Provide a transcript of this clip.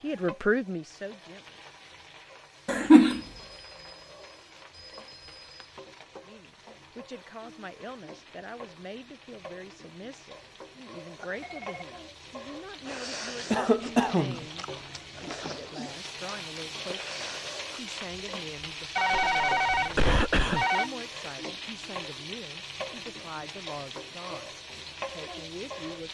He had reproved me so gently, which had caused my illness, that I was made to feel very submissive, even grateful to him. Did you not know that you were touching my name? He said at last, drawing a little closer. He sang of men who defied the laws. Still more excited, he sang of men who defied the laws of God. Taken with you was